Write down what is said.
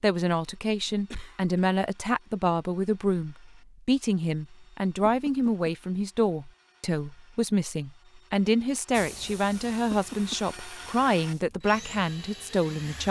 There was an altercation, and Amela attacked the barber with a broom, beating him and driving him away from his door. Toe was missing, and in hysterics she ran to her husband's shop, crying that the Black Hand had stolen the child.